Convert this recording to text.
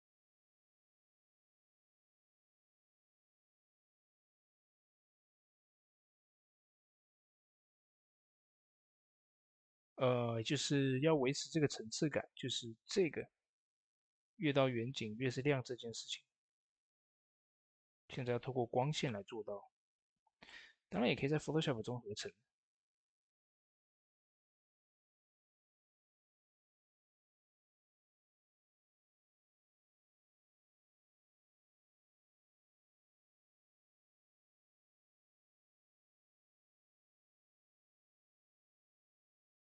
就是要维持这个层次感，就是这个越到远景越是亮这件事情，现在要透过光线来做到。当然也可以在 Photoshop 中合成。